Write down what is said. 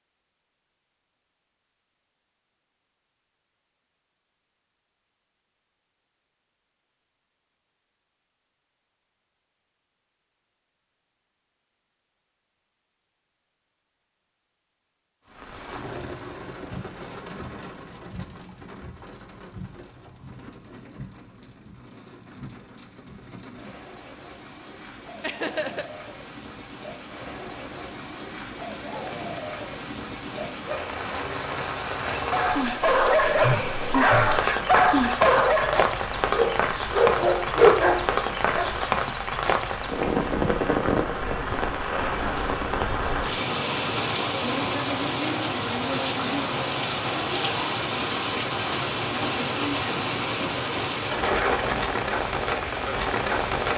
(no speech)